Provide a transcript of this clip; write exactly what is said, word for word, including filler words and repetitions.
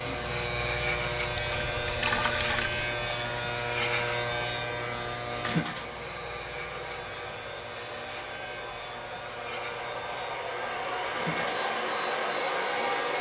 (no speech)